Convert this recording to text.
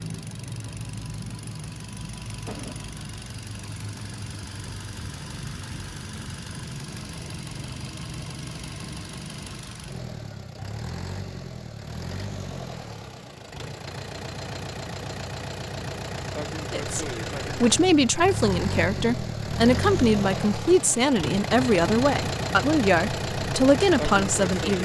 Which may be trifling in character, and accompanied by complete sanity in every other way. Atlandyar, to look in upon 7 Iri,